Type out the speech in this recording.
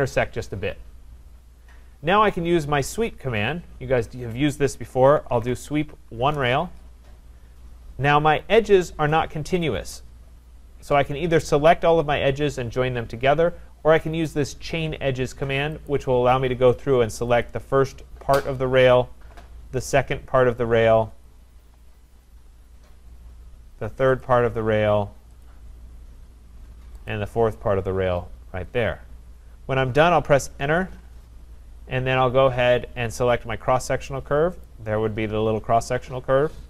intersect just a bit. Now I can use my sweep command. You guys have used this before. I'll do sweep one rail. Now my edges are not continuous. So I can either select all of my edges and join them together, or I can use this chain edges command, which will allow me to go through and select the first part of the rail, the second part of the rail, the third part of the rail, and the fourth part of the rail right there. When I'm done, I'll press Enter, and then I'll go ahead and select my cross-sectional curve. There would be the little cross-sectional curve.